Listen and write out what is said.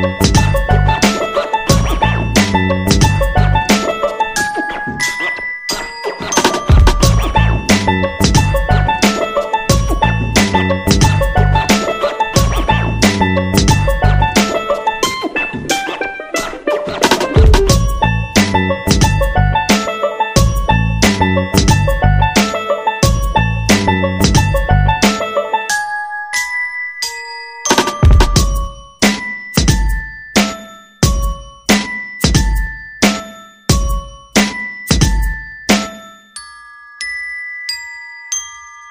(no speech)